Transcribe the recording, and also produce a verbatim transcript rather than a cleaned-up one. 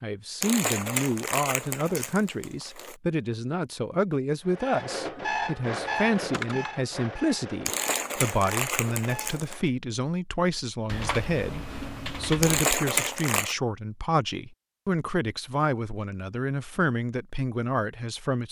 I have seen the new art in other countries, but it is not so ugly as with us. It has fancy and it has simplicity. The body from the neck to the feet is only twice as long as the head, so that it appears extremely short and podgy. Penguin critics vie with one another in affirming that penguin art has from its